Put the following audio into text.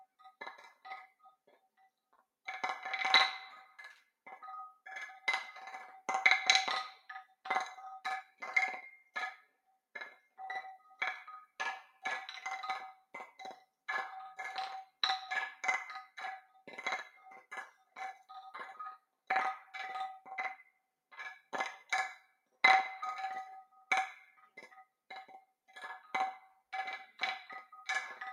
(no speech)